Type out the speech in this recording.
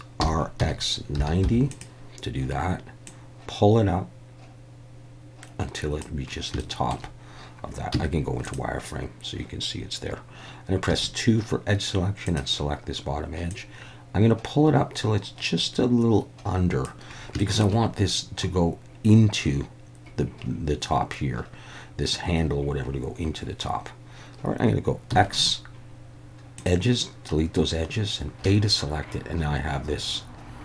RX90 to do that. Pull it up until it reaches the top of that. I can go into wireframe so you can see it's there. I'm going to press 2 for edge selection and select this bottom edge. I'm going to pull it up till it's just a little under, because I want this to go into the top here, this handle, whatever, to go into the top. All right, I'm going to go X edges, delete those edges, and A to select it, and now I have this